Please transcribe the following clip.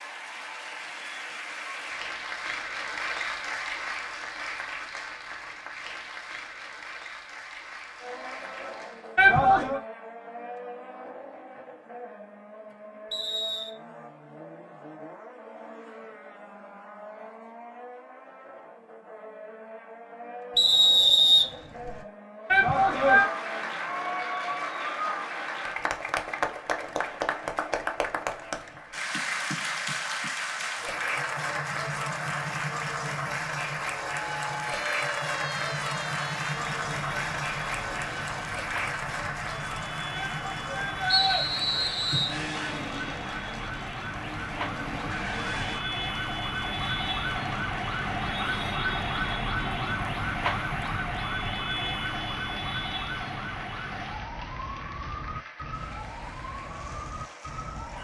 (no speech)